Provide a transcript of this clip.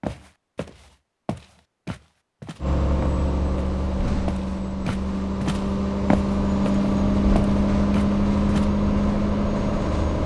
(no speech)